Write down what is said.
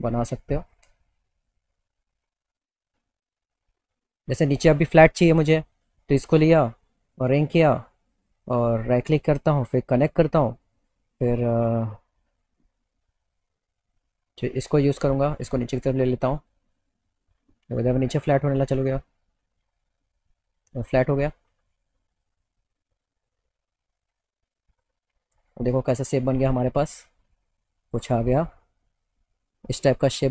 बना सकते हो। जैसे नीचे अभी फ्लैट चाहिए मुझे, तो इसको लिया और रैंक किया और राइट क्लिक करता हूँ, फिर कनेक्ट करता हूँ, फिर जो इसको यूज़ करूँगा, इसको नीचे की तरफ ले लेता हूँ। जब नीचे फ्लैट होने लगा चलो गया, फ्लैट हो गया। देखो कैसा शेप बन गया हमारे पास, कुछ आ गया इस टाइप का शेप